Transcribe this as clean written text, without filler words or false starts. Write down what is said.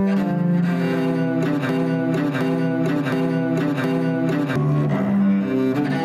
(no speech)